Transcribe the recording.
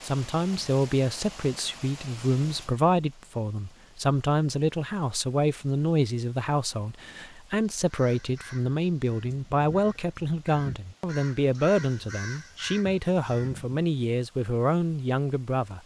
Sometimes there will be a separate suite of rooms provided for them, sometimes a little house away from the noises of the household, and separated from the main building by a well-kept little garden. Rather than be a burden to them, she made her home for many years with her own younger brother,